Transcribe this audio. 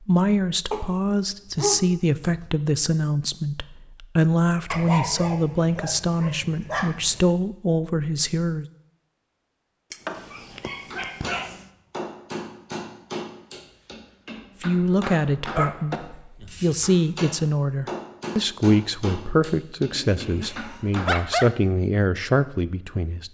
Myers paused to see the effect of this announcement, and laughed when he saw the blank astonishment which stole over his hearers. If you look at it, Burton, you'll see it's in order. The squeaks were perfect successes, made by sucking the air sharply between his